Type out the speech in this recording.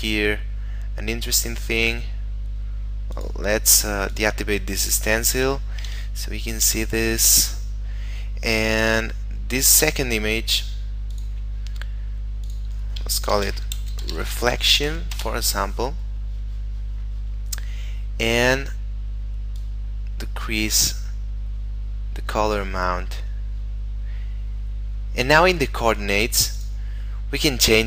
here an interesting thing. Well, let's deactivate this stencil so we can see this. And this second image, let's call it reflection for example, and decrease the color amount. And now in the coordinates we can change